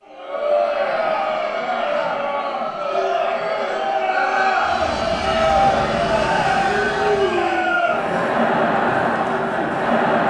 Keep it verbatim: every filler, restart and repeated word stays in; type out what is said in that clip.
(no speech)